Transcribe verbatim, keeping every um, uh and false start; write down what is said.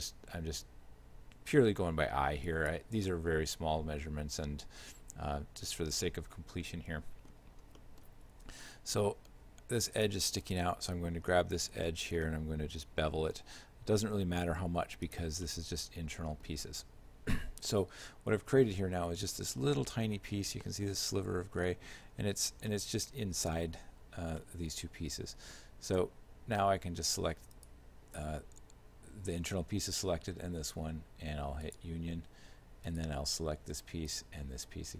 I'm just purely going by eye here. I, these are very small measurements, and uh, just for the sake of completion here. So this edge is sticking out, so I'm going to grab this edge here and I'm going to just bevel it. It doesn't really matter how much because this is just internal pieces. So what I've created here now is just this little tiny piece. You can see this sliver of gray, and it's and it's just inside uh, these two pieces. So now I can just select uh, the internal piece is selected and this one, and I'll hit union, and then I'll select this piece and this piece